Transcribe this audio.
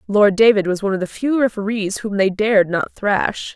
Lord David was one of the few referees whom they dared not thrash.